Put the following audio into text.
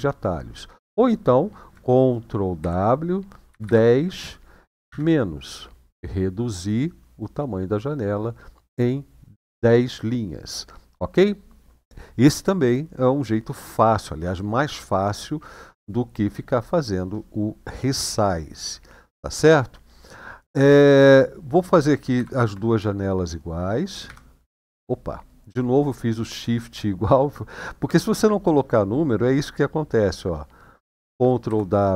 de atalhos. Ou então, Ctrl W, 10 menos, reduzir o tamanho da janela em 10 linhas, ok? Esse também é um jeito fácil, aliás, mais fácil do que ficar fazendo o resize, tá certo? Vou fazer aqui as duas janelas iguais. Opa, de novo eu fiz o Shift igual, porque se você não colocar número, é isso que acontece, ó. Ctrl W